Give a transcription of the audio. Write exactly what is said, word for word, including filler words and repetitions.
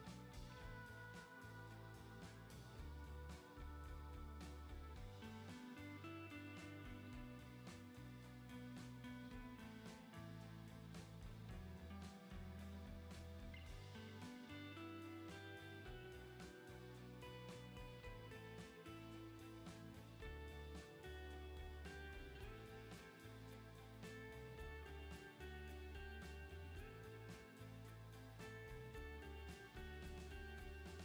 (no speech)